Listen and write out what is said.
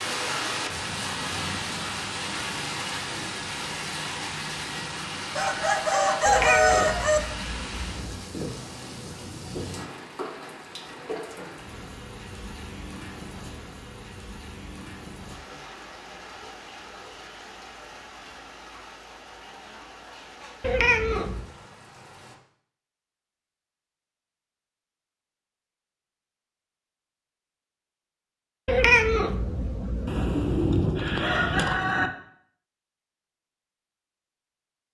(no speech)